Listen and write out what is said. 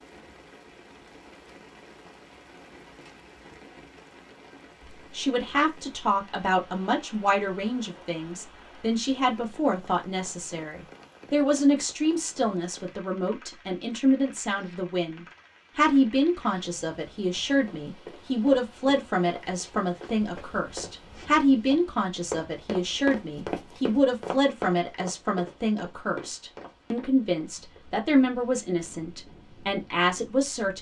She would have to talk about a much wider range of things than she had before thought necessary. There was an extreme stillness with the remote and intermittent sound of the wind. Had he been conscious of it, he assured me, he would have fled from it as from a thing accursed. Had he been conscious of it, he assured me, he would have fled from it as from a thing accursed. Convinced that their member was innocent, and as it was certain